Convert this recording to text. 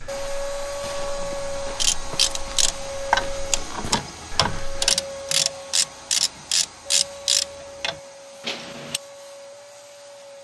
(no speech)